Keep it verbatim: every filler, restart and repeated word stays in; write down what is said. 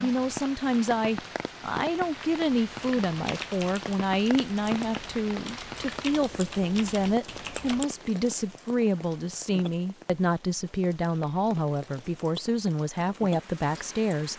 You know, sometimes I... I don't get any food on my fork when I eat, and I have to... to feel for things, Emmett. It must be disagreeable to see me. Had not disappeared down the hall, however, before Susan was halfway up the back stairs.